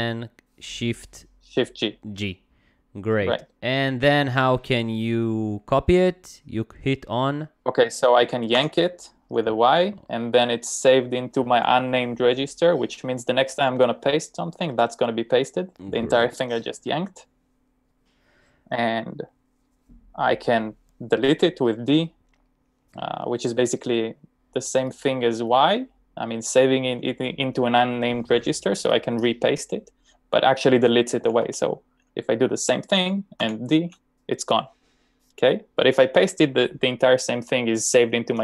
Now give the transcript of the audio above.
and Shift G. Great. Right. And then how can you copy it? You hit on. Okay, so I can yank it with a Y, and then it's saved into my unnamed register, which means the next time I'm going to paste something, that's going to be pasted. The entire thing I just yanked. And I can delete it with D, which is basically the same thing as Y. I mean, saving it into an unnamed register, so I can repaste it, but actually deletes it away. So if I do the same thing and D, it's gone. Okay, but if I paste it, the entire same thing is saved into my